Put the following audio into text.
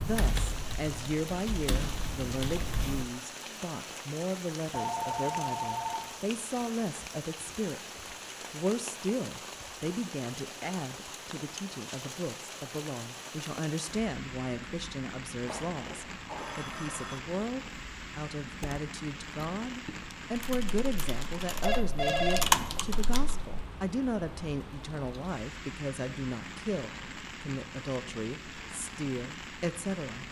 Thus, as year by year the learned Jews thought more of the letters of their Bible, they saw less of its spirit. Worse still, they began to add to the teaching of the books of the law. We shall understand why a Christian observes laws: for the peace of the world, out of gratitude to God, and for a good example that others may be to the gospel. I do not obtain eternal life because I do not kill, commit adultery, steal, etc.